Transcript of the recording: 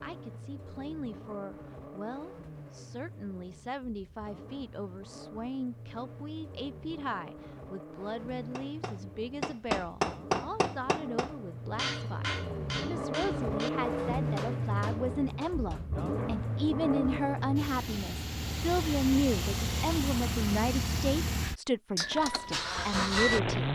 I could see plainly for, well, certainly 75 feet over swaying kelpweed 8 feet high, with blood-red leaves as big as a barrel, all dotted over with black spots. Miss Rosalie had said that a flag was an emblem, and even in her unhappiness, Sylvia knew that the emblem of the United States stood for justice and liberty.